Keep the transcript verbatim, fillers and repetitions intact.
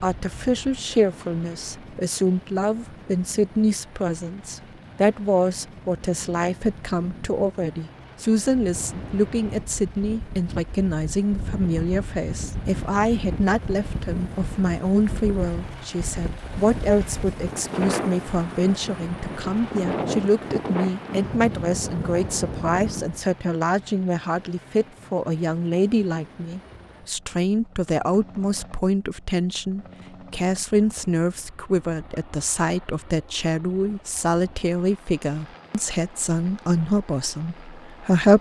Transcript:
artificial cheerfulness, assumed love in Sydney's presence. That was what his life had come to already. Susan listened, looking at Sydney and recognizing the familiar face. "If I had not left him of my own free will," she said, "what else would excuse me from venturing to come here?" She looked at me and my dress in great surprise and said her lodging were hardly fit for a young lady like me. Strained to their utmost point of tension, Catherine's nerves quivered at the sight of that shadowy, solitary figure. His head sunk on her bosom. Her